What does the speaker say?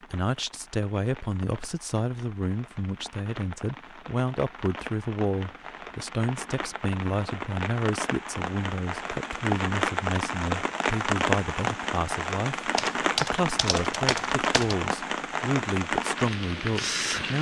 An arched stairway upon the opposite side of the room from which they had entered wound upward through the wall, the stone steps being lighted by narrow slits of windows cut through the massive masonry, peopled by the better class of life. A cluster of great thick walls, rudely but strongly built, now